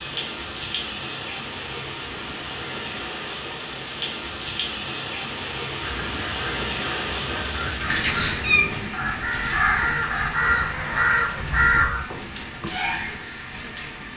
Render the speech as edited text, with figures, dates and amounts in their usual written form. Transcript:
(no speech)